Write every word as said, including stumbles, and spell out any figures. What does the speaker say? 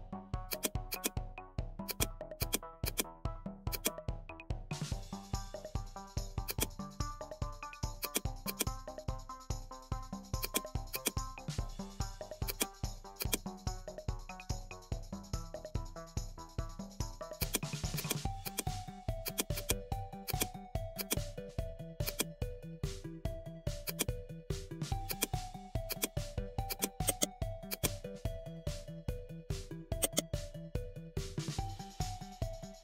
(no speech)